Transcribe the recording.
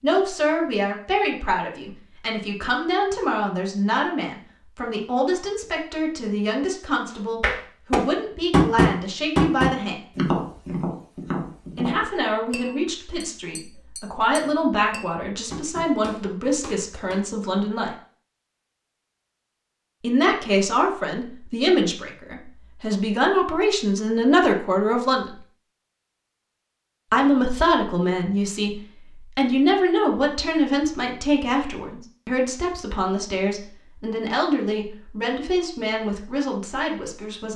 No, sir, we are very proud of you, and if you come down tomorrow and there's not a man, from the oldest inspector to the youngest constable, who wouldn't be glad to shake you by the hand. In half an hour we had reached Pitt Street, a quiet little backwater just beside one of the briskest currents of London life. In that case, our friend, the image breaker, has begun operations in another quarter of London. I'm a methodical man, you see, and you never know what turn events might take afterwards. I heard steps upon the stairs, and an elderly, red-faced man with grizzled side whiskers was